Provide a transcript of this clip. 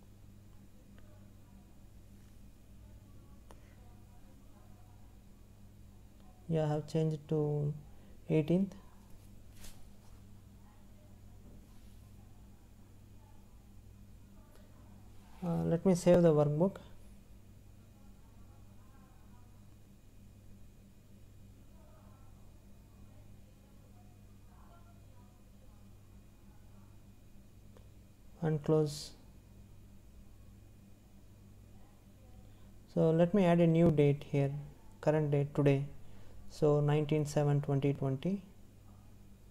Yeah, I have changed it to 18th. Let me save the workbook. And close. So let me add a new date here, current date today. So 19/7/2020.